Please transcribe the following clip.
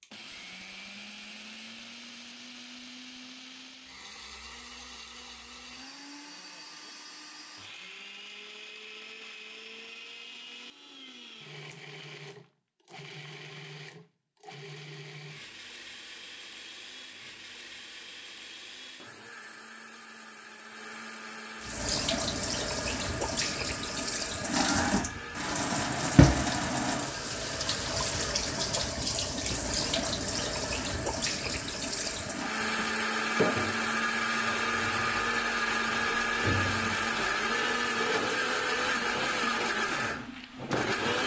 (no speech)